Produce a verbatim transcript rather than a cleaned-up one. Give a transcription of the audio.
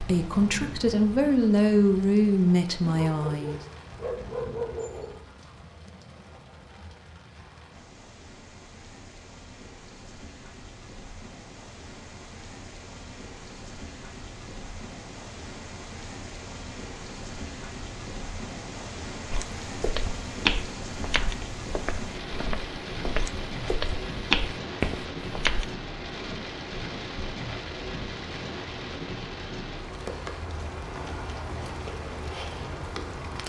A contracted and very low room met my eyes.